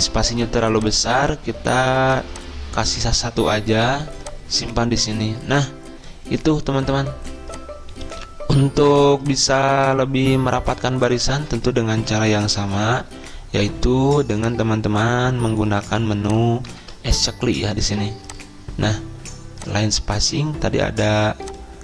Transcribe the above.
spasinya terlalu besar, kita kasih satu aja, simpan di sini. Nah, itu teman-teman. Untuk bisa lebih merapatkan barisan tentu dengan cara yang sama, yaitu dengan teman-teman menggunakan menu exactly ya di sini. Nah, line spacing tadi ada